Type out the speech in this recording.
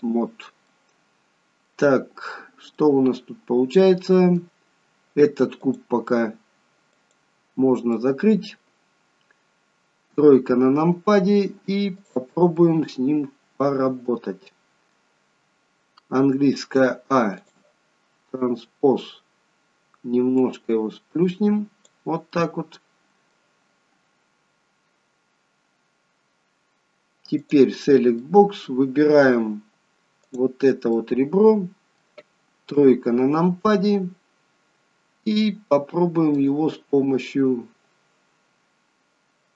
мод. Так, что у нас тут получается? Этот куб пока можно закрыть. Тройка на нампаде, и попробуем с ним поработать. Английская А. Транспоз. Немножко его сплюснем. Вот так вот. Теперь Select Box. Выбираем вот это вот ребро. Тройка на нампаде. И попробуем его с помощью